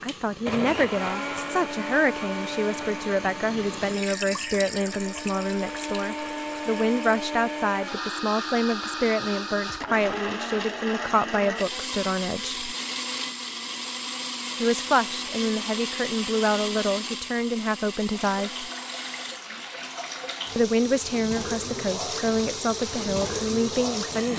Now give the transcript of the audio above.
I thought he'd never get off. Such a hurricane, she whispered to Rebecca, who was bending over a spirit lamp in the small room next door. The wind rushed outside, but the small flame of the spirit lamp burnt quietly, shaded from the cot by a book stood on edge. He was flushed, and when the heavy curtain blew out a little, he turned and half opened his eyes. The wind was tearing across the coast, curling itself at the hills, and leaping in sudden